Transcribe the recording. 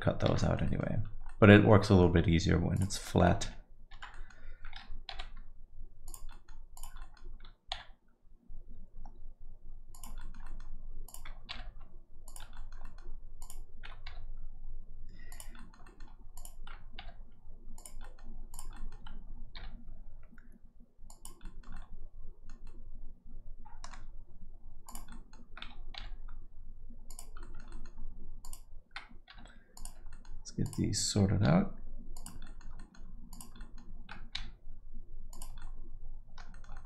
cut those out anyway. But it works a little bit easier when it's flat. Get these sorted out.